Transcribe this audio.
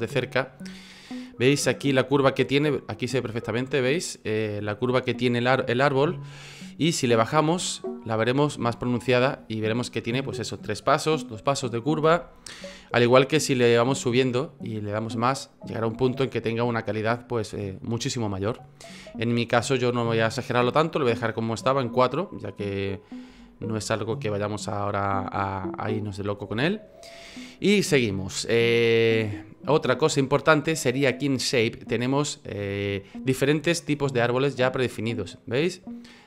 de cerca, veis aquí la curva que tiene, aquí se ve perfectamente, veis la curva que tiene el árbol, y si le bajamos la veremos más pronunciada y veremos que tiene pues eso, 3 pasos, 2 pasos de curva, al igual que si le vamos subiendo y le damos más, llegará un punto en que tenga una calidad pues muchísimo mayor. En mi caso yo no voy a exagerarlo tanto, lo voy a dejar como estaba en 4, ya que no es algo que vayamos ahora a irnos de loco con él. Y seguimos. Otra cosa importante sería aquí en Shape tenemos diferentes tipos de árboles ya predefinidos, ¿veis?